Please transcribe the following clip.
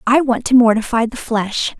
I want to mortify the flesh.